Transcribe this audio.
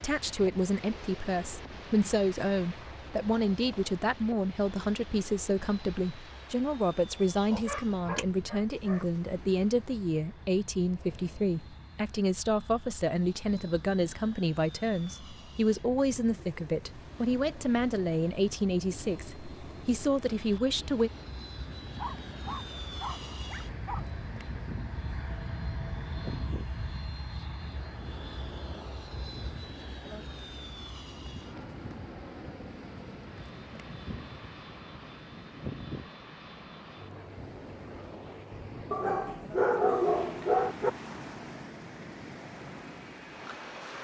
Attached to it was an empty purse, Monceux's own, that one indeed which had that morn held the 100 pieces so comfortably. General Roberts resigned his command and returned to England at the end of the year 1853, acting as staff officer and lieutenant of a gunner's company by turns. He was always in the thick of it. When he went to Mandalay in 1886, he saw that if he wished to win